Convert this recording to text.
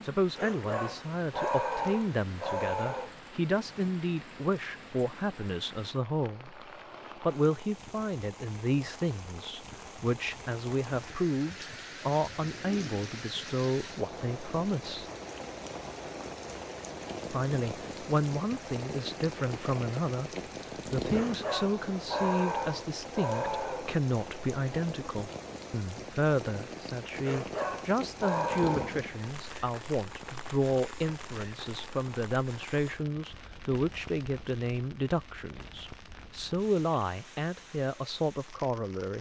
Suppose anyone desire to obtain them together, he does indeed wish for happiness as a whole. But will he find it in these things, which, as we have proved, are unable to bestow what they promise? Finally, when one thing is different from another, the things so conceived as distinct cannot be identical. Further, said she, just as geometricians are wont to draw inferences from the demonstrations to which they give the name deductions, so will I add here a sort of corollary.